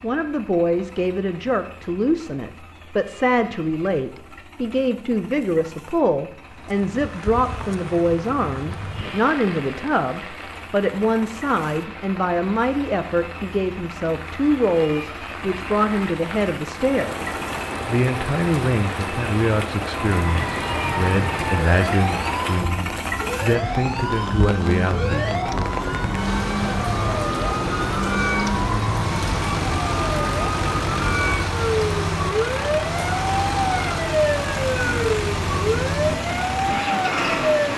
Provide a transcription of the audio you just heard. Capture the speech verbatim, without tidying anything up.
One of the boys gave it a jerk to loosen it, but sad to relate, he gave too vigorous a pull, and Zip dropped from the boy's arms, not into the tub, but at one side, and by a mighty effort he gave himself two rolls, which brought him to the head of the stairs. The entire range of Henriotte's experience, read, imagined, dreamed, then fainted into unreality.